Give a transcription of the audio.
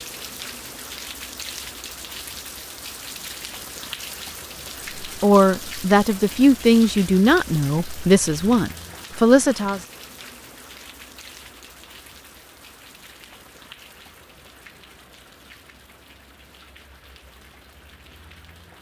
Or that of the few things you do not know, this is one. Felicitas.